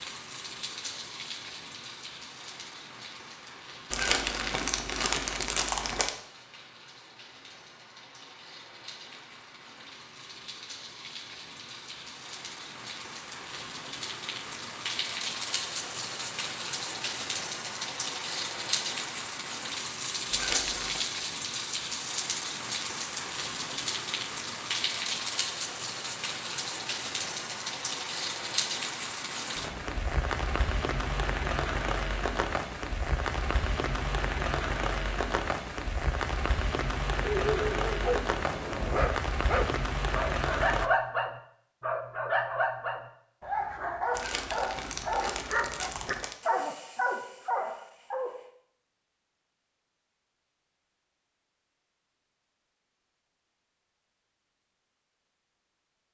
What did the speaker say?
(no speech)